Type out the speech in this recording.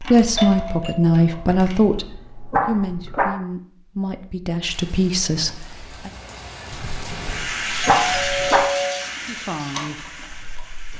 Bless my pocket knife, but I thought you meant we might be dashed to pieces. 5.